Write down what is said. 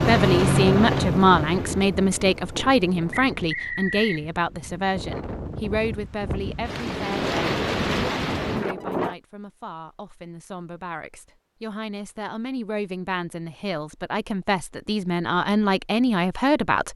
Beverly, seeing much of Marlanx, made the mistake of chiding him frankly and gaily about this aversion. He rode with Beverly every fair day, and by night from afar off in the sombre barracks. Your Highness, there are many roving bands in the hills, but I confess that these men are unlike any I have heard about.